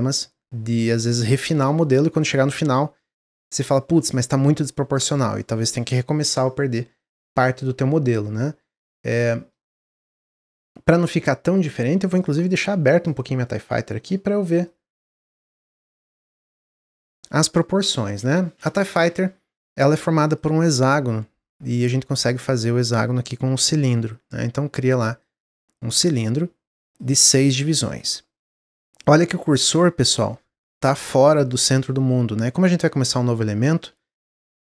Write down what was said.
de às vezes refinar o modelo, e quando chegar no final, você fala, putz, mas tá muito desproporcional, e talvez tenha que recomeçar ou perder parte do teu modelo, né? Para não ficar tão diferente, eu vou inclusive deixar aberto um pouquinho minha TIE Fighter aqui para eu ver as proporções, né? A TIE Fighter, ela é formada por um hexágono, e a gente consegue fazer o hexágono aqui com um cilindro, né? Então cria lá um cilindro de 6 divisões. Olha que o cursor, pessoal, está fora do centro do mundo, né? Como a gente vai começar um novo elemento,